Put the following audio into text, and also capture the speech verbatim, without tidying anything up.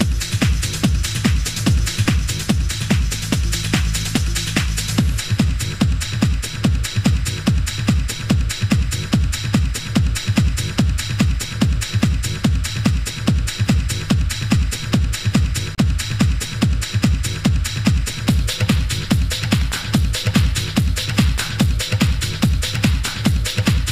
(no speech)